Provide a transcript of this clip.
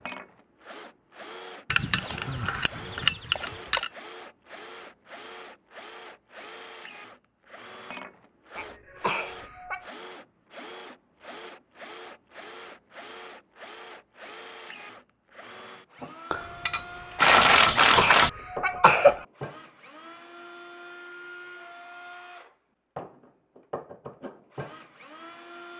(no speech)